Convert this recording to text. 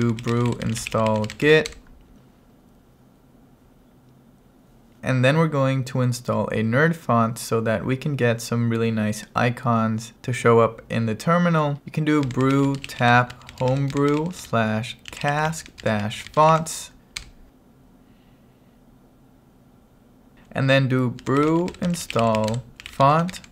brew install git. And then we're going to install a nerd font so that we can get some really nice icons to show up in the terminal. You can do brew tap homebrew / cask-fonts. And then do brew install font